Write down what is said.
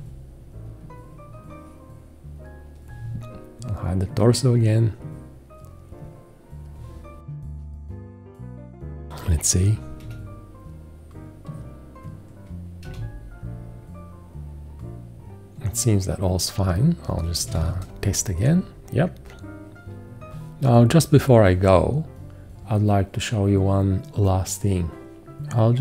I'll hide the torso again. Let's see. It seems that all's fine. I'll just test again. Yep. Now, just before I go, I'd like to show you one last thing. I'll